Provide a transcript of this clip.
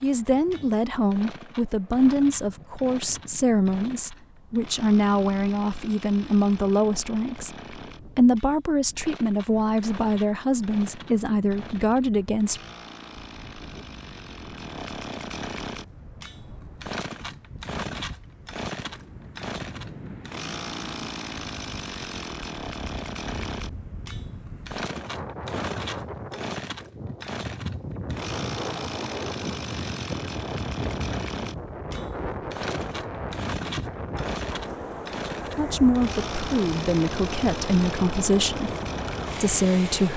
He is then led home with abundance of coarse ceremonies, which are now wearing off even among the lowest ranks, and the barbarous treatment of wives by their husbands is either guarded against much more of the prude than the coquette in their composition, necessary to